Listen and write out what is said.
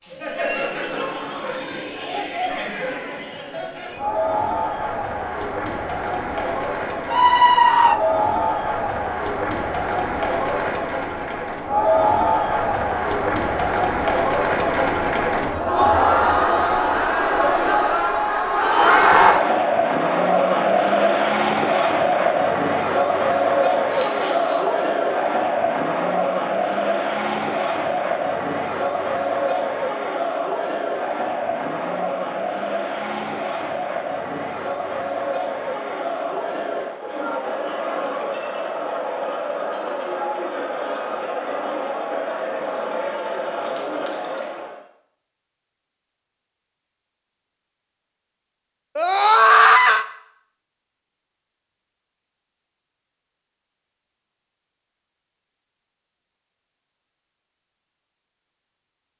(no speech)